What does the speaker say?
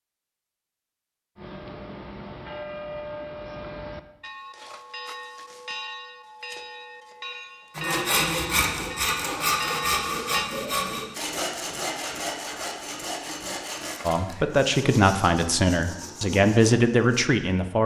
But that she could not find it sooner. Again visited the retreat in the forest.